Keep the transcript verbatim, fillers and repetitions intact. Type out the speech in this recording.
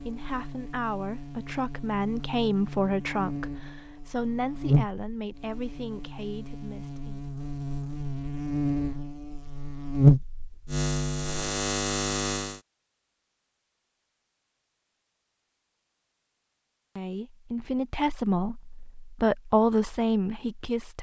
In half an hour a truckman came for her trunk, so Nancy Ellen made everything Kate missed in infinitesimal, but all the same he kissed